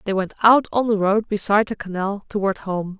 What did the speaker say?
They went out on the road beside the canal toward home.